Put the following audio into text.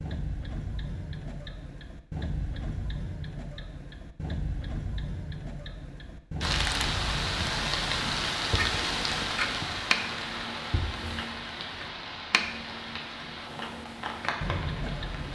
(no speech)